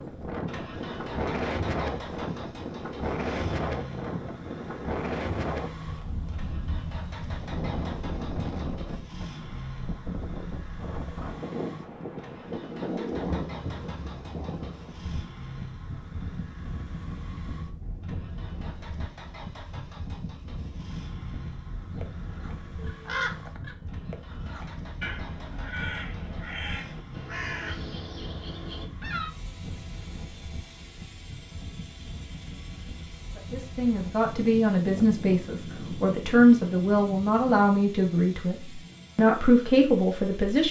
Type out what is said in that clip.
But this thing has got to be on a business basis, or the terms of the will not allow me to agree to it. I'm not proof capable for the position.